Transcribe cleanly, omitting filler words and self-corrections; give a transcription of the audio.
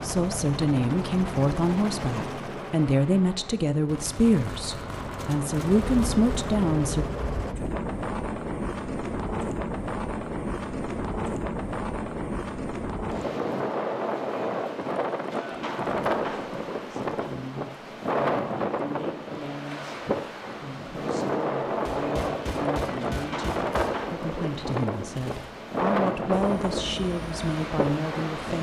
So Sir Dinaim came forth on horseback, and there they met together with spears, and Sir Lucan smote down Sir... complained to him and said, I wot well this shield was made by Morgan le Fay